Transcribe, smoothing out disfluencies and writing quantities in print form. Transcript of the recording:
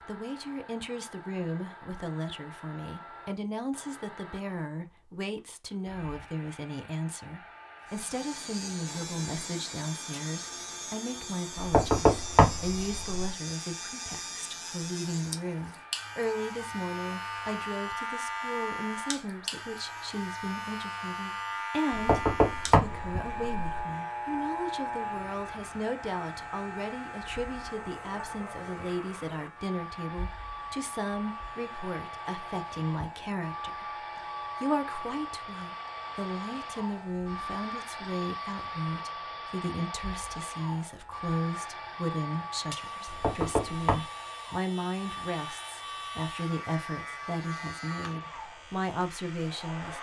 The waiter enters the room with a letter for me and announces that the bearer waits to know if there is any answer. Instead of sending a verbal message downstairs, I make my apologies and use the letter as a pretext for leaving the room. Early this morning, I drove to the school in the suburbs at which she has been educated and took her away with me. Her knowledge of the world has no doubt already attributed the absence of the ladies at our dinner table to some report affecting my character. You are quite right. The light in the room found its way outward through the interstices of closed wooden shutters. Christine, my mind rests after the effort that it has made. My observations